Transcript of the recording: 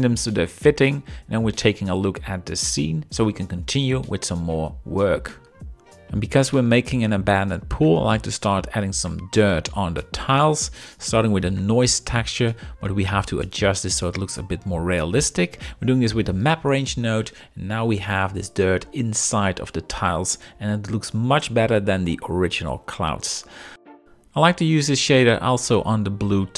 items to their fitting, and then we're taking a look at the scene so we can continue with some more work. And because we're making an abandoned pool, I like to start adding some dirt on the tiles, starting with a noise texture, but we have to adjust this so it looks a bit more realistic. We're doing this with a map range node, and now we have this dirt inside of the tiles, and it looks much better than the original clouds. I like to use this shader also on the blue